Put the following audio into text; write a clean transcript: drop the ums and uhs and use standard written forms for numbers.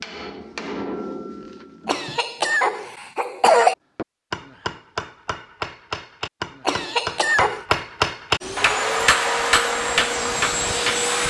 (no speech)